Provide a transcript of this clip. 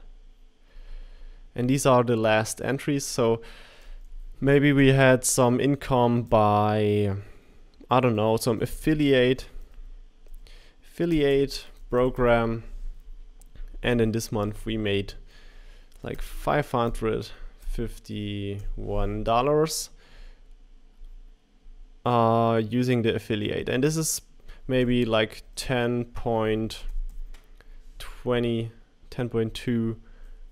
And these are the last entries. So maybe we had some income by, I don't know, some affiliate program, and in this month we made like $551 using the affiliate, and this is maybe like 10.2